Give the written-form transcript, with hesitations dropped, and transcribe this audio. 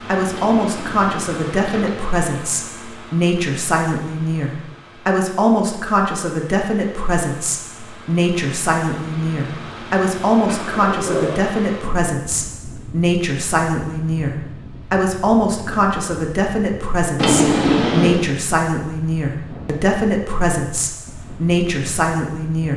I was almost conscious of a definite presence, nature silently near. I was almost conscious of a definite presence, nature silently near. I was almost conscious of a definite presence, nature silently near. I was almost conscious of a definite presence, nature silently near. A definite presence, nature silently near.